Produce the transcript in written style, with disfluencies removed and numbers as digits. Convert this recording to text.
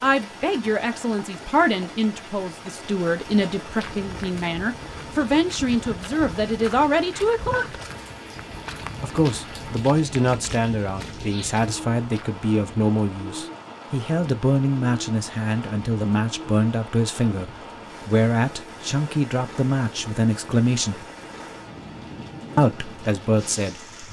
"I beg your Excellency's pardon," interposed the steward in a deprecating manner, "for venturing to observe that it is already 2 o'clock. Of course, the boys do not stand around, being satisfied they could be of no more use." He held a burning match in his hand until the match burned up to his finger, whereat Chunky dropped the match with an exclamation. "Out," as Bert said,